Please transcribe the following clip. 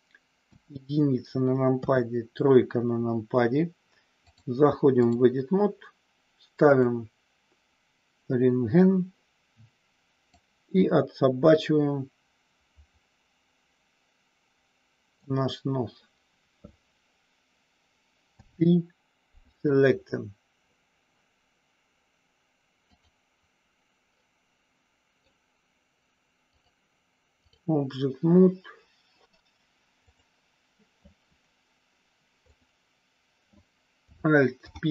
единица на нампаде, тройка на нампаде. Заходим в Edit Mode, ставим рентген и отсобачиваем наш нос. И Selecting. Object Mode. Alt-P.